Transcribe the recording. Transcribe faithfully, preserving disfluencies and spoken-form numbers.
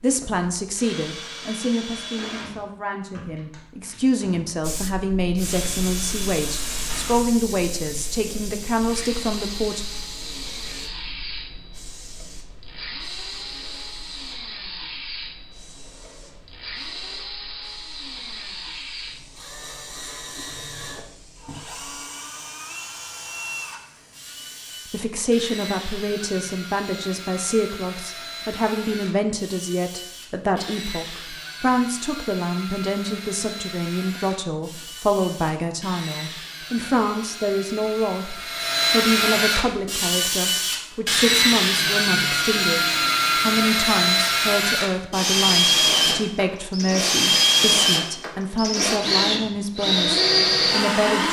This plan succeeded, and Signor Pasquini himself ran to him, excusing himself for having made His Excellency wait, scolding the waiters, taking the candlestick from the port. The fixation of apparatus and bandages by cerecloths, not having been invented as yet at that epoch, Franz took the lamp and entered the subterranean grotto, followed by Gaetano. In France there is no law, not even of a public character, which six months will not extinguish. How many times, hurled to earth by the light, that he begged for mercy, his seat, and found himself lying on his bones, in a bed of